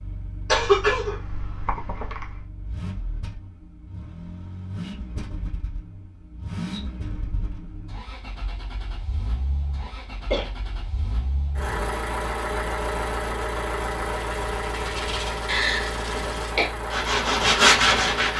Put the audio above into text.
(no speech)